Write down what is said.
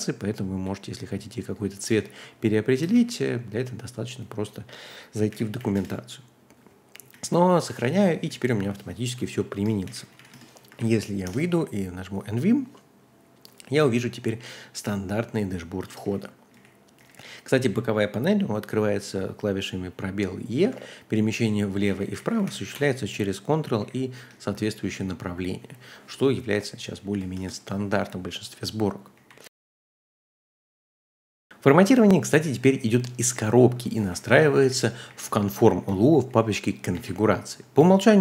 Поэтому вы можете, если хотите какой-то цвет переопределить, для этого достаточно просто зайти в документацию. Снова сохраняю, и теперь у меня автоматически все применится. Если я выйду и нажму NVIM, я увижу теперь стандартный дэшборд входа. Кстати, боковая панель открывается клавишами пробел E, перемещение влево и вправо осуществляется через Ctrl и соответствующее направление, что является сейчас более-менее стандартом в большинстве сборок. Форматирование, кстати, теперь идет из коробки и настраивается в Conform.ulu в папочке конфигурации. По умолчанию